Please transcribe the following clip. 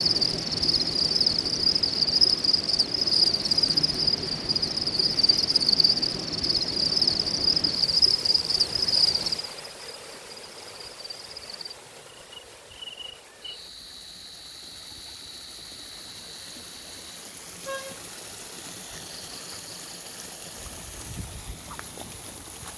(no speech)